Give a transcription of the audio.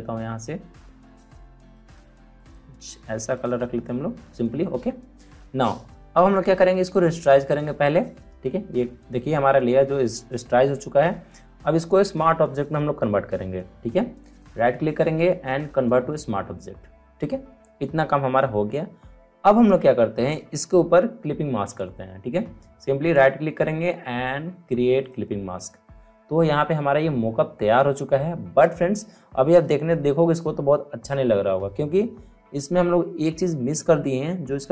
लेता हूँ यहाँ से, ऐसा कलर रख लेते हैं हम लोग सिंपली। ओके नाउ अब हम लोग क्या करेंगे, इसको रेस्टराइज करेंगे पहले। ठीक है, ये देखिए हमारा लेयर जो रेस्टराइज हो चुका है। अब इसको स्मार्ट ऑब्जेक्ट में हम लोग कन्वर्ट करेंगे। ठीक है, राइट क्लिक करेंगे and convert to smart object. ठीक है, इतना काम हमारा हो गया। अब हम लोग क्या करते हैं, इसके ऊपर क्लिपिंग मास्क करते हैं। ठीक है, सिंपली राइट क्लिक करेंगे एंड क्रिएट क्लिपिंग मास्क। तो यहाँ पे हमारा ये मॉकअप तैयार हो चुका है। बट फ्रेंड्स अभी आप देखोगे इसको तो बहुत अच्छा नहीं लग रहा होगा, क्योंकि इसमें हम लोग एक चीज़ मिस कर दिए हैं, जो इसका